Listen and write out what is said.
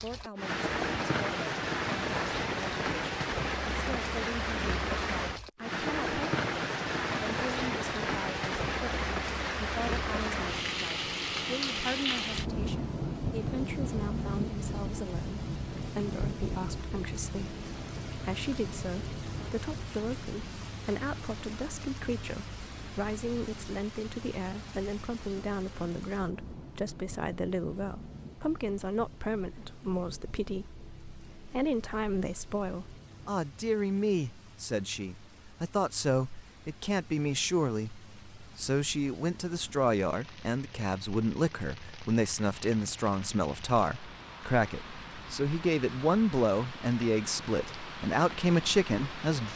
support our students better and faster education. Instead of studying easy but like I can afford it, labeling this reply as a quitter, he felt a connotation like, hey, pardon my hesitation. The adventurers now found themselves alone, and Dorothy asked anxiously. As she did so, the top door opened, and out popped a dusky creature, rising its length into the air and then plumping down upon the ground just beside the little girl. Pumpkins are not permanent, more's the pity, and in time they spoil. Ah, dearie me, said she. I thought so. It can't be me, surely. So she went to the straw yard, and the calves wouldn't lick her when they snuffed in the strong smell of tar. Crack it. So he gave it one blow, and the egg split, and out came a chicken as